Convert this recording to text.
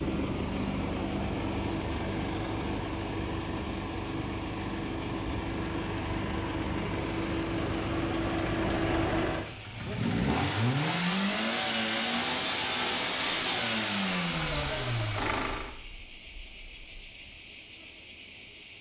(no speech)